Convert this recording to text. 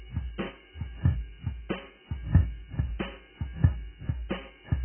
(no speech)